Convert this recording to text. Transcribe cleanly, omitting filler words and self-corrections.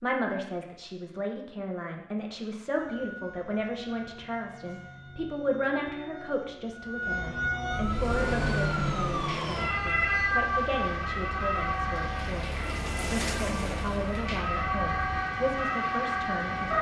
My mother says that she was Lady Caroline and that she was so beautiful that whenever she went to Charleston, people would run after her coach just to look at her, and Flora loved to go to her, quite forgetting that she had told them the story before. When she spent her little daughter at home, this was her first term